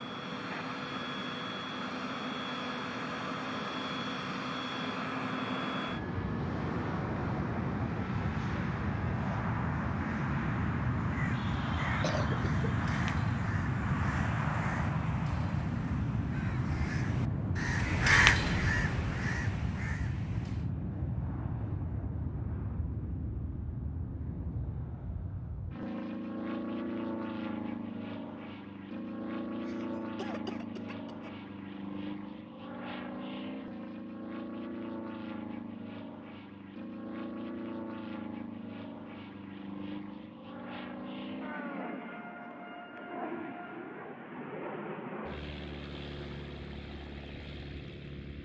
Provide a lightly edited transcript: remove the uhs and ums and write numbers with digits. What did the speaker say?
(no speech)